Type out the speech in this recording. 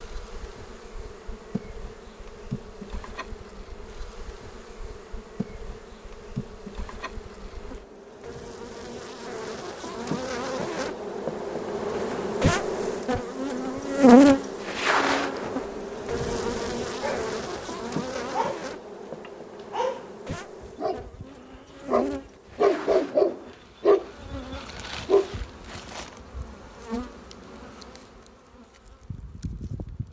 (no speech)